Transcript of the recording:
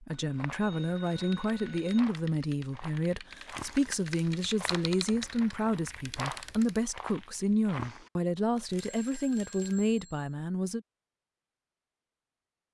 A German traveller, writing quite at the end of the medieval period, speaks of the English as the laziest and proudest people and the best cooks in Europe. While it lasted, everything that was made by man was